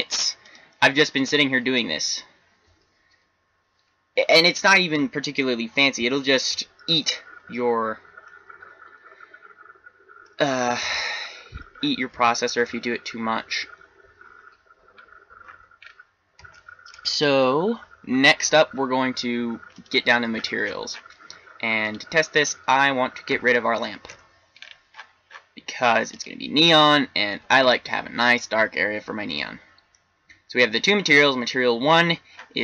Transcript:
I've just been sitting here doing this. And it's not even particularly fancy. It'll just eat your processor if you do it too much. So next up, we're going to get down to materials. And to test this, I want to get rid of our lamp, because it's going to be neon, and I like to have a nice dark area for my neon. So we have the two materials. Material 1